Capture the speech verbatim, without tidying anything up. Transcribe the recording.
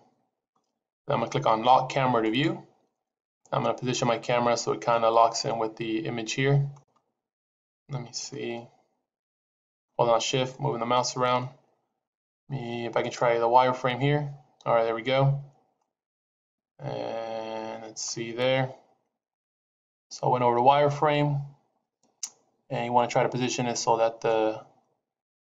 Then I'm going to click on lock camera to view. I'm going to position my camera so it kind of locks in with the image here. Let me see. Hold on shift, moving the mouse around. Me, if I can try the wireframe here. All right, there we go. And let's see there. So I went over to wireframe, and you want to try to position it so that the